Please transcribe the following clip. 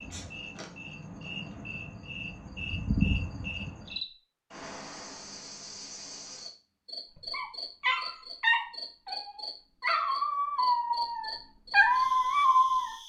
(no speech)